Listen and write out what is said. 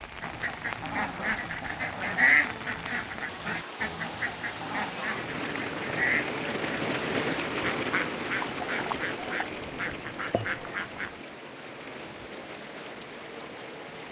(no speech)